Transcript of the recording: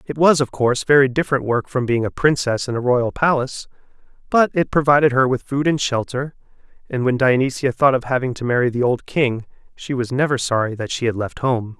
It was, of course, very different work from being a princess in a royal palace, but it provided her with food and shelter, and when Dionysia thought of having to marry the old king, she was never sorry that she had left home.